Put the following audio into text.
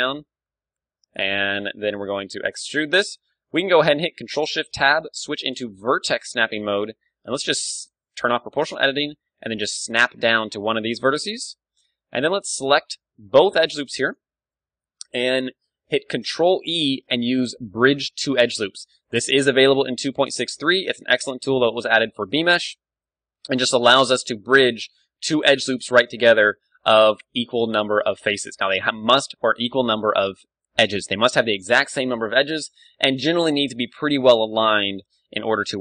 down. And then we're going to extrude this. We can go ahead and hit Control-Shift-Tab, switch into vertex snapping mode, and let's just turn off proportional editing, and then just snap down to one of these vertices. And then let's select both edge loops here, and hit Control-E and use Bridge to Edge Loops. This is available in 2.63. It's an excellent tool that was added for BMesh, and just allows us to bridge two edge loops right together of equal number of faces. Now they must, or equal number of edges. They must have the exact same number of edges, and generally need to be pretty well aligned in order to